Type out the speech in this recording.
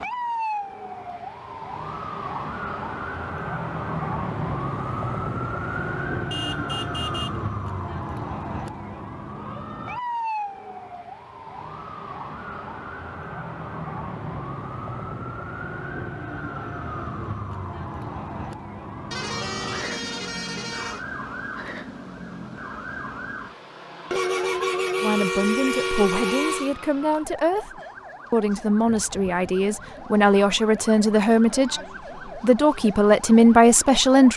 When abundant at poor weddings, he had come down to earth. According to the monastery ideas, when Alyosha returned to the hermitage, the doorkeeper let him in by a special entrance.